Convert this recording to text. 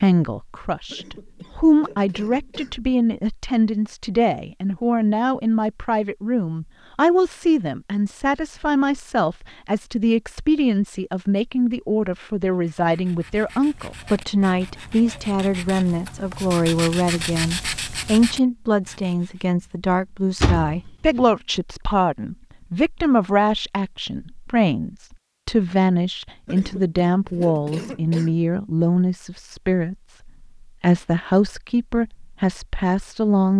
Angle crushed, whom I directed to be in attendance today, and who are now in my private room. I will see them and satisfy myself as to the expediency of making the order for their residing with their uncle. But tonight these tattered remnants of glory were red again, ancient bloodstains against the dark blue sky. Beg lordship's pardon. Victim of rash action, brains, to vanish into the damp walls in mere lowness of spirits, as the housekeeper has passed along